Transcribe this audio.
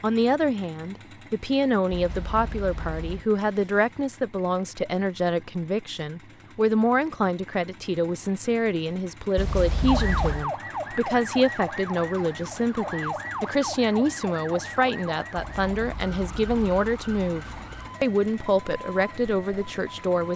On the other hand, the Piagnoni of the popular party, who had the directness that belongs to energetic conviction, were the more inclined to credit Tito with sincerity in his political adhesion to them, because he affected no religious sympathies. The Cristianissimo was frightened at that thunder and has given the order to move. A wooden pulpit erected over the church door was